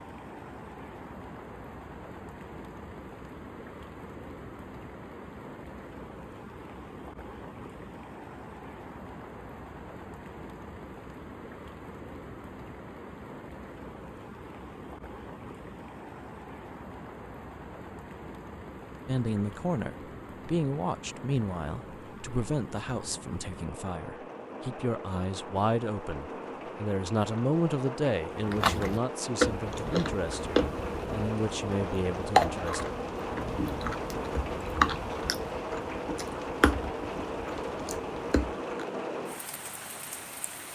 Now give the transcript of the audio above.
Standing in the corner, being watched meanwhile, to prevent the house from taking fire. Keep your eyes wide open, and there is not a moment of the day in which you will not see something to interest you, and in which you may be able to interest you.